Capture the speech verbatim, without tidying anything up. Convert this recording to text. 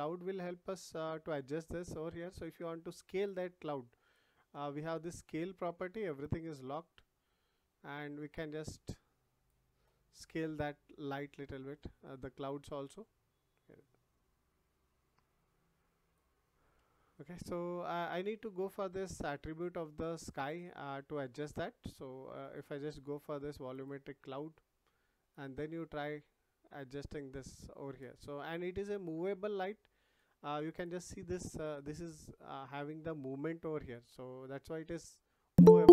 cloud will help us uh, to adjust this over here. So if you want to scale that cloud, uh, we have this scale property, everything is locked, and we can just scale that light little bit, uh, the clouds also. Okay, so uh, I need to go for this attribute of the sky uh, to adjust that. So uh, if I just go for this volumetric cloud, and then you try adjusting this over here. So, and it is a movable light. Uh, you can just see this, uh, this is uh, having the movement over here. So that's why it is movable.